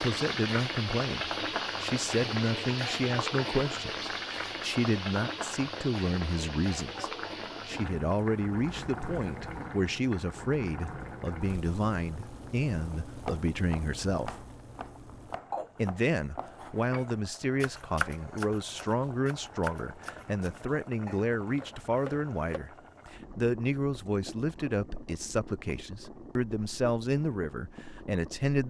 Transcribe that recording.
Cosette did not complain. She said nothing, she asked no questions. She did not seek to learn his reasons. She had already reached the point where she was afraid of being divined and of betraying herself. And then, while the mysterious coughing rose stronger and stronger, and the threatening glare reached farther and wider, the Negro's voice lifted up its supplications, threw themselves in the river, and attended